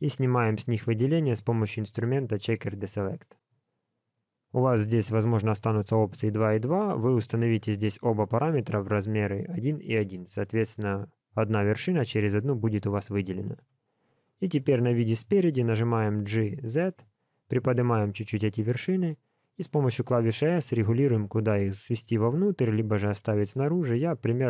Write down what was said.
и снимаем с них выделение с помощью инструмента Checker Deselect. У вас здесь, возможно, останутся опции 2 и 2, вы установите здесь оба параметра в размеры 1 и 1, соответственно, одна вершина через одну будет у вас выделена. И теперь на виде спереди нажимаем GZ, приподнимаем чуть-чуть эти вершины и с помощью клавиши S регулируем, куда их свести вовнутрь, либо же оставить снаружи. Я примерно